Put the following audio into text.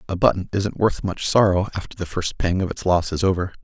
A button isn't worth much sorrow after the first pang of its loss is over.